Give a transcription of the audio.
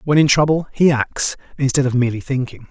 When in trouble, he acts instead of merely thinking.